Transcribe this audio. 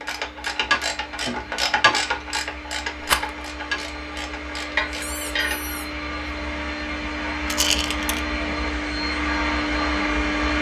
(no speech)